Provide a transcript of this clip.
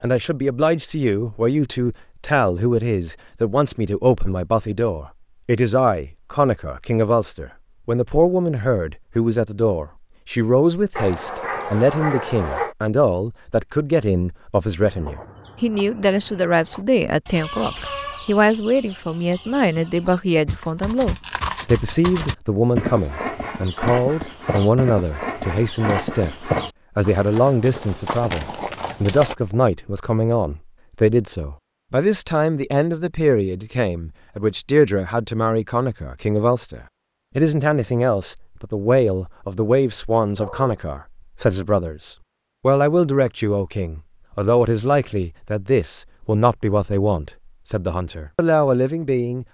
and I should be obliged to you were you to tell who it is that wants me to open my bothy door. It is I, Connachar, King of Ulster." When the poor woman heard who was at the door, she rose with haste and let in the king and all that could get in of his retinue. He knew that I should arrive today at 10 o'clock. He was waiting for me at 9 at the Barrière de Fontainebleau. They perceived the woman coming and called on one another to hasten their step, as they had a long distance to travel, and the dusk of night was coming on. They did so. By this time the end of the period came at which Deirdre had to marry Connachar, King of Ulster. "It isn't anything else but the wail of the wave-swans of Connachar," said his brothers. "Well, I will direct you, O king, although it is likely that this will not be what they want," said the hunter. "Allow a living being